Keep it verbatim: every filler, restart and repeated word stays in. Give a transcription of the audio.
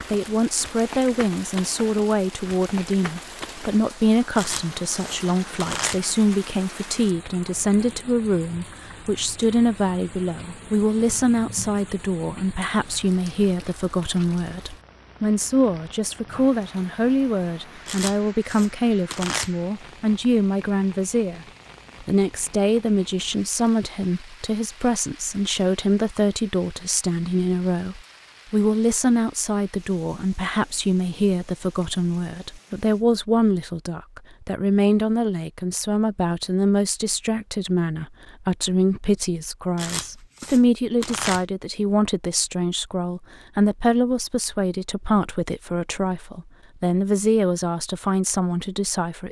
They at once spread their wings and soared away toward Medina, but not being accustomed to such long flights, they soon became fatigued and descended to a ruin which stood in a valley below. We will listen outside the door, and perhaps you may hear the forgotten word. Mansour, just recall that unholy word, and I will become Caliph once more, and you my Grand Vizier. The next day the magician summoned him to his presence and showed him the thirty daughters standing in a row. We will listen outside the door, and perhaps you may hear the forgotten word. But there was one little duck that remained on the lake and swam about in the most distracted manner, uttering piteous cries. He immediately decided that he wanted this strange scroll, and the peddler was persuaded to part with it for a trifle. Then the vizier was asked to find someone to decipher